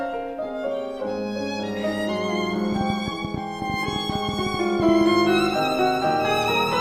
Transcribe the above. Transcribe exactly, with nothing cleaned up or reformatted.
(no speech)